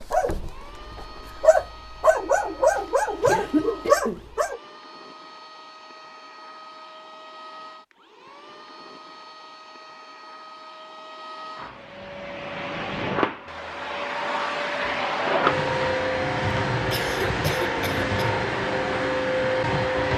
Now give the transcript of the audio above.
(no speech)